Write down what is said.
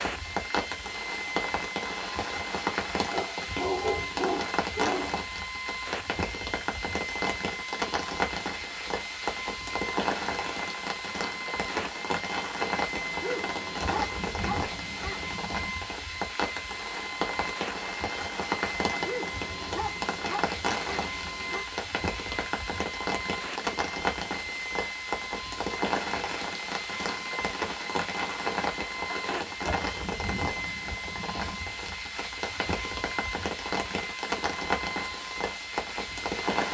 (no speech)